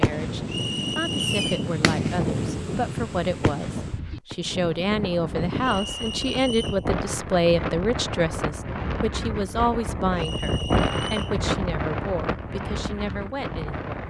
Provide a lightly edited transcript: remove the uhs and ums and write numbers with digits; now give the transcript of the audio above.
carriage, not as if it were like others, but for what it was. She showed Annie over the house, and she ended with a display of the rich dresses which he was always buying her, and which she never wore because she never went anywhere.